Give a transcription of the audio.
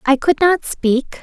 I could not speak.